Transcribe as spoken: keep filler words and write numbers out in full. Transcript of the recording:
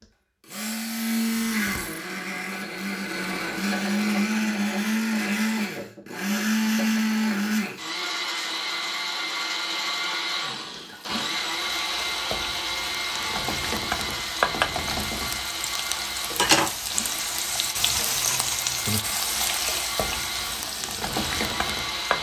(no speech)